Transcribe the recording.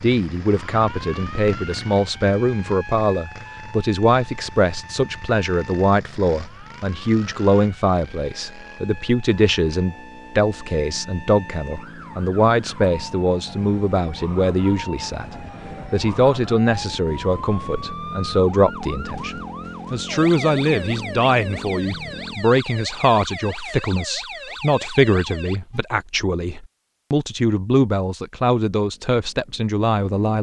Indeed, he would have carpeted and papered a small spare room for a parlour, but his wife expressed such pleasure at the white floor and huge glowing fireplace, at the pewter dishes and delf case and dog kennel, and the wide space there was to move about in where they usually sat, that he thought it unnecessary to her comfort, and so dropped the intention. As true as I live, he's dying for you, breaking his heart at your fickleness, not figuratively, but actually. Multitude of bluebells that clouded those turf steps in July with a lilac